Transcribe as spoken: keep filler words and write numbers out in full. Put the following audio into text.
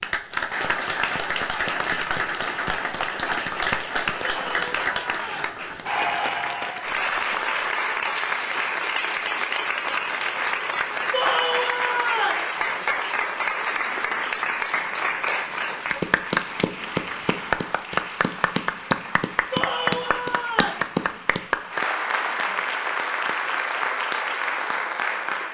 (no speech)